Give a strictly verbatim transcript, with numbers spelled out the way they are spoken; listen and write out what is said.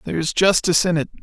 There's justice in it.